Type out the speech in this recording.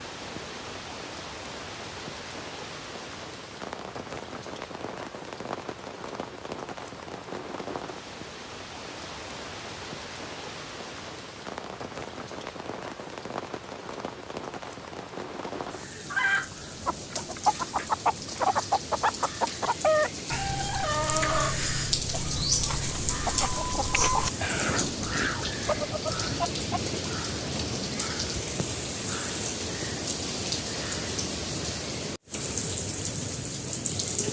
(no speech)